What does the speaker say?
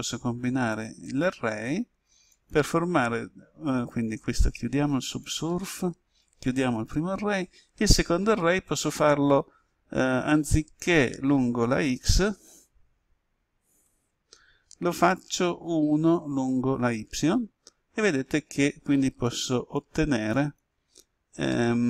posso combinare l'array per formare, quindi questo chiudiamo il subsurf, chiudiamo il primo array, il secondo array posso farlo anziché lungo la x, lo faccio 1 lungo la y, e vedete che quindi posso ottenere